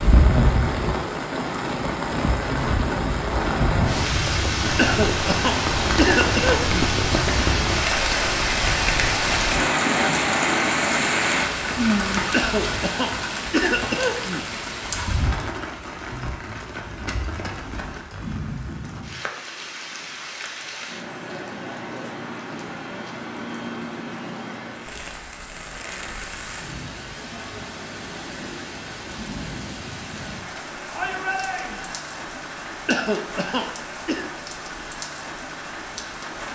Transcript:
Are you ready?